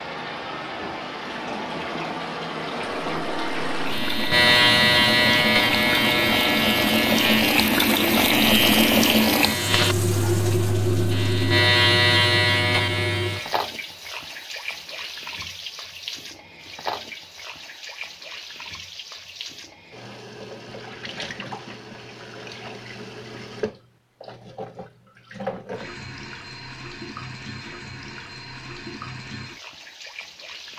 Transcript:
(no speech)